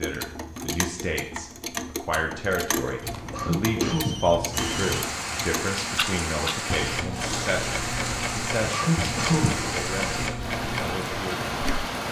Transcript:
consider the new states, acquired territory, allegiance false and true, difference between nullification and succession,